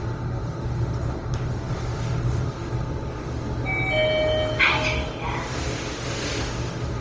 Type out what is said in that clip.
(no speech)